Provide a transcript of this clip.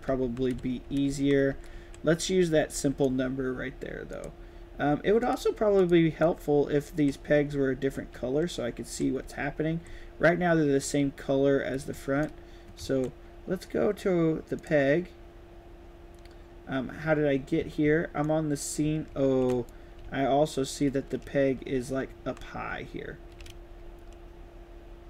probably be easier. Let's use that simple number right there though. It would also probably be helpful if these pegs were a different color so I could see what's happening. Right now they're the same color as the front. So let's go to the peg. How did I get here? I'm on the scene. Oh, I also see that the peg is like up high here.